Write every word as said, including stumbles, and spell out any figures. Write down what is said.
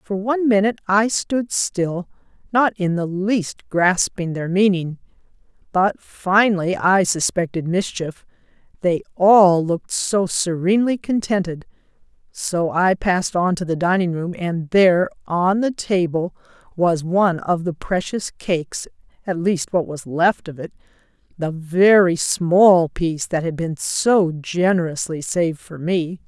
For one minute I stood still, not in the least grasping their meaning. But finally I suspected mischief. They all looked so serenely contented. So I passed on to the dining room, and there on the table was one of the precious cakes, at least what was left of it, the very small piece that had been so generously saved for me.